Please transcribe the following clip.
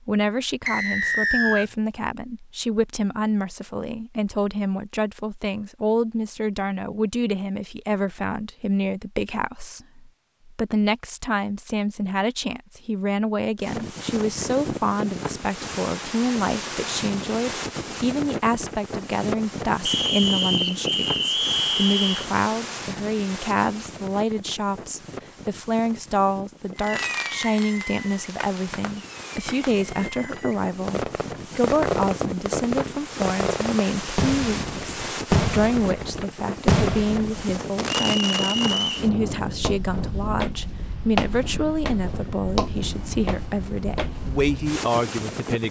Whenever she caught him slipping away from the cabin, she whipped him unmercifully, and told him what dreadful things old Mr. d'Arnault would do to him if he ever found him near the big house. But the next time Samson had a chance he ran away again. She was so fond of the spectacle of human life that she enjoyed even the aspect of gathering dusk in the London streets. The moving crowds, the hurrying cabs, the lighted shops, the flaring stalls, the dark, shining dampness of everything. A few days after her arrival, Gilbert Osmond descended from Florence and remained 3 weeks, during which the fact of her being with his old friend Madame Mohl, in whose house she had gone to lodge, made it virtually inevitable that he should see her every day. Weighty arguments depending